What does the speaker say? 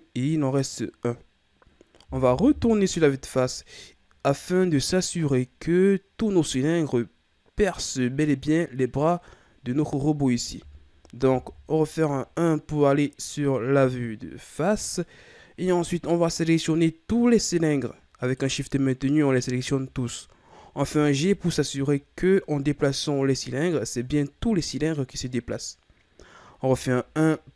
et il en reste un. On va retourner sur la vue de face afin de s'assurer que tous nos cylindres percent bel et bien les bras de notre robot ici. Donc on va faire un 1 pour aller sur la vue de face. Et ensuite on va sélectionner tous les cylindres. Avec un shift maintenu, on les sélectionne tous. On fait un G pour s'assurer que en déplaçant les cylindres, c'est bien tous les cylindres qui se déplacent. On refait un 1